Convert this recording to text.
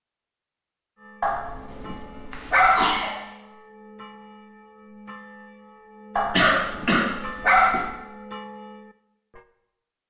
(no speech)